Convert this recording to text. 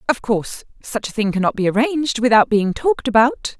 Of course, such a thing cannot be arranged without being talked about.